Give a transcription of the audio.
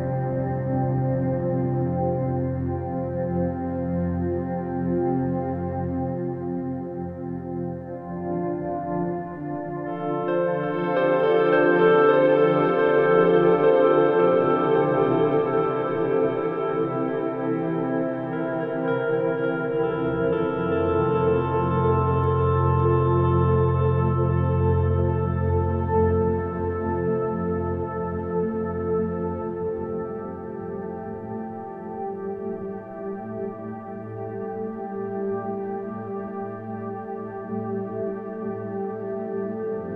(no speech)